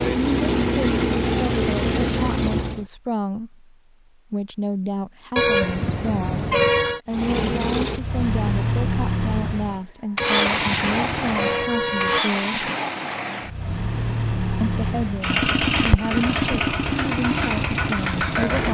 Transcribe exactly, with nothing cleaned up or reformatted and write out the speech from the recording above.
apartment was sprung, which no doubt happened in Sprawl, and we were obliged to send down the full-cut plan at last and call it as no sound possible here. Mister Hedwig, and having the ship moving south to Spain,